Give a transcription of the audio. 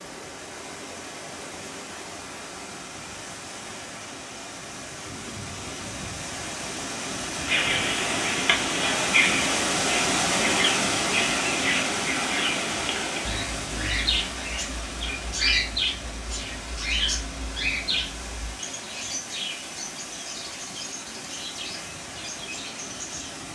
(no speech)